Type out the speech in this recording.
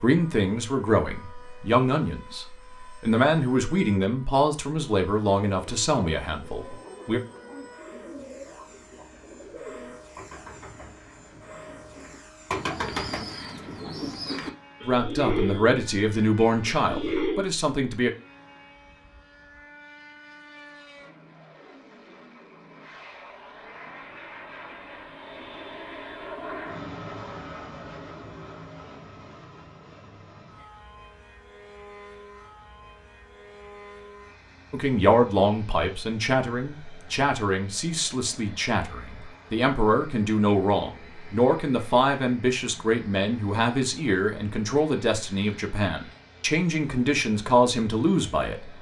Green things were growing, young onions, and the man who was weeding them paused from his labor long enough to sell me a handful. Wrapped up in the heredity of the newborn child, but is something to be smoking yard-long pipes and chattering, ceaselessly chattering. The Emperor can do no wrong, nor can the 5 ambitious great men who have his ear and control the destiny of Japan. Changing conditions cause him to lose by it,